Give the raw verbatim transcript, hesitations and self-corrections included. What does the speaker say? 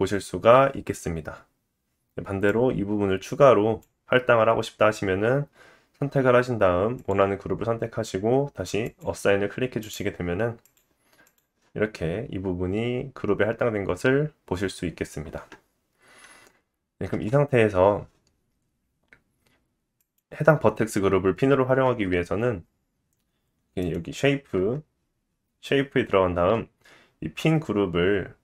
보실 수가 있겠습니다. 반대로 이 부분을 추가로 할당을 하고 싶다 하시면은 선택을 하신 다음 원하는 그룹을 선택하시고 다시 어사인을 클릭해 주시게 되면은 이렇게 이 부분이 그룹에 할당된 것을 보실 수 있겠습니다. 네, 그럼 이 상태에서 해당 버텍스 그룹을 핀으로 활용하기 위해서는 여기 쉐이프, 쉐이프에 들어간 다음 이 핀 그룹을